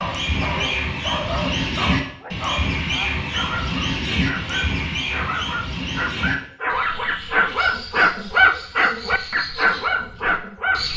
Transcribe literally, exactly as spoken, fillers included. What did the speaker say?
(no speech)